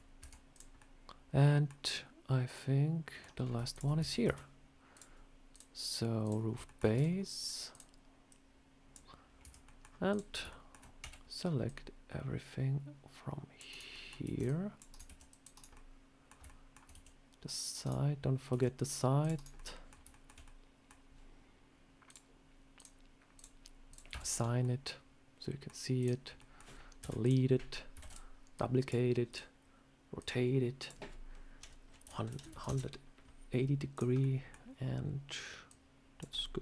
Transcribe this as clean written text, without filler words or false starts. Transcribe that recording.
And I think the last one is here. So roof base, and select everything from here. The side, don't forget the side. Assign it so you can see it. Delete it. Duplicate it. Rotate it. 180 degree, and that's good.